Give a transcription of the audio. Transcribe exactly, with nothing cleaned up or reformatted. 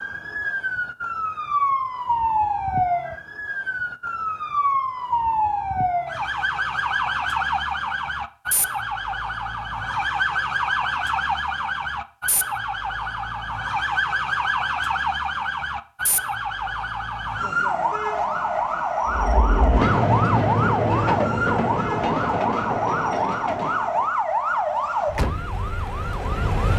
(no speech)